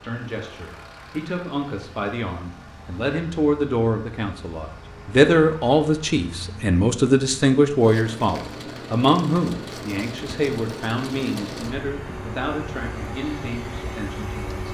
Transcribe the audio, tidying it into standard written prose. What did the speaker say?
stern gesture, he took Uncas by the arm and led him toward the door of the council lodge. Thither all the chiefs and most of the distinguished warriors followed, among whom the anxious Heyward found means to enter without attracting any dangerous attention to himself.